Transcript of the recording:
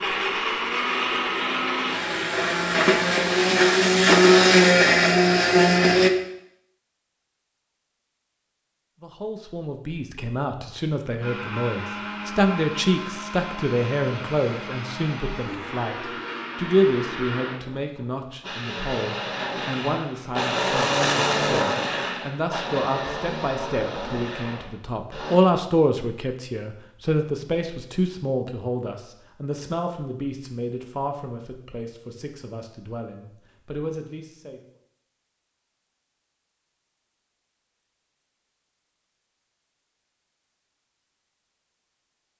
The whole swarm of bees came out as soon as they heard the noise, stung their cheeks, stuck to their hair and clothes, and soon put them to flight. To do this we had to make a notch in the pole, and one in the side of the trunk, and thus go up step by step till we came to the top. All our stores were kept here, so that the space was too small to hold us, and the smell from the beasts made it far from a fit place for 6 of us to dwell in, but it was at least safe.